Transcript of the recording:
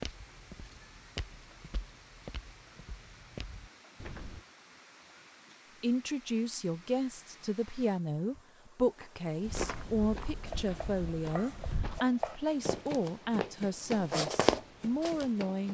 Introduce your guests to the piano, bookcase, or picture folio and place all at her service. More annoying